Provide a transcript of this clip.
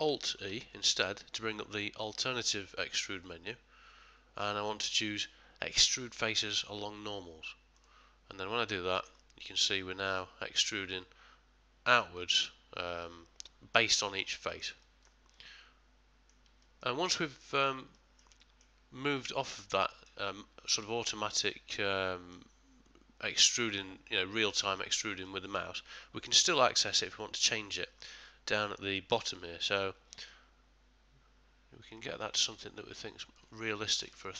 Alt-E instead to bring up the alternative extrude menu, and I want to choose extrude faces along normals. And then when I do that, you can see we're now extruding outwards based on each face. And once we've moved off of that sort of automatic extruding, real-time extruding with the mouse, we can still access it if we want to change it down at the bottom here. So we can get that to something that we think is realistic for a